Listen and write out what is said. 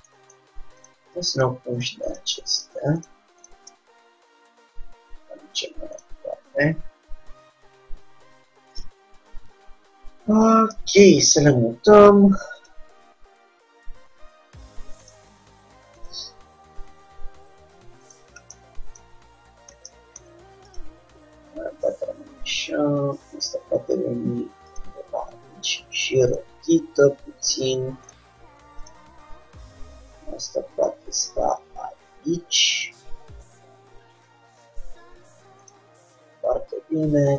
Let's not push that just there. Let me check that there. Okay, Salamutam. Asta poate veni undeva aici și rotită puțin. Asta poate sta aici. Foarte bine.